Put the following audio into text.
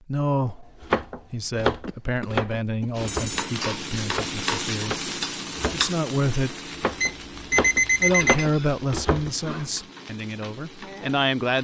"No," he said, apparently abandoning all attempt to keep up communication with Theory. "It's not worth it. I don't care about lessening the sentence." Handing it over. "And I am glad